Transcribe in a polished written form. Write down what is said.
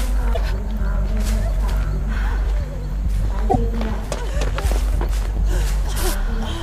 (no speech)